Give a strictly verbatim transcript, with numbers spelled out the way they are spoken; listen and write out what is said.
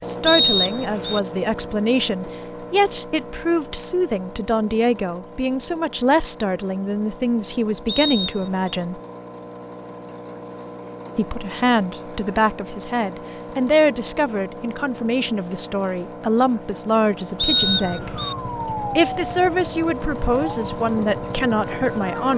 Startling as was the explanation, yet it proved soothing to Don Diego, being so much less startling than the things he was beginning to imagine. He put a hand to the back of his head, and there discovered, in confirmation of the story, a lump as large as a pigeon's egg. "If the service you would propose is one that cannot hurt my honor,